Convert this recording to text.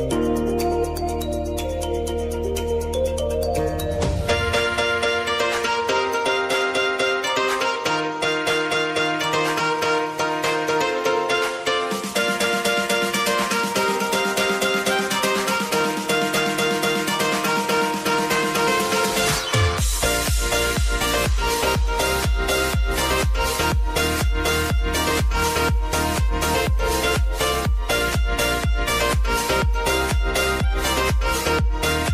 (no speech)